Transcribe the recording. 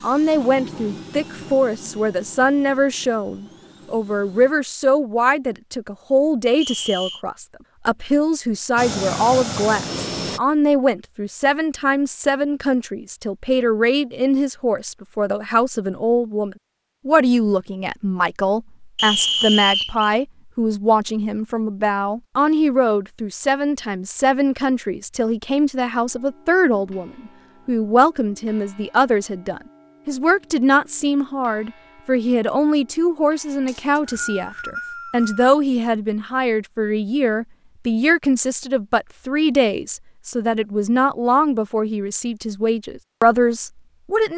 On they went through thick forests where the sun never shone, over a river so wide that it took a whole day to sail across them, up hills whose sides were all of glass. On they went through 7 times 7 countries, till Peter reined in his horse before the house of an old woman. "What are you looking at, Michael?" asked the magpie, who was watching him from a bough. On he rode through 7 times 7 countries, till he came to the house of a 3rd old woman, who welcomed him as the others had done. His work did not seem hard, for he had only 2 horses and a cow to see after, and though he had been hired for a year, the year consisted of but 3 days, so that it was not long before he received his wages. "Brothers, would it